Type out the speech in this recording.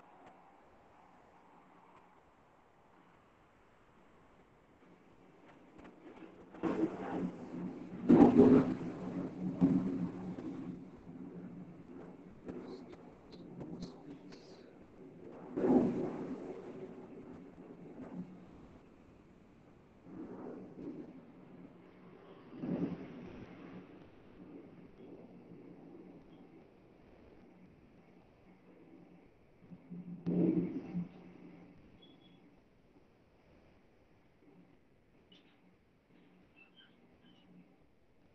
(no speech)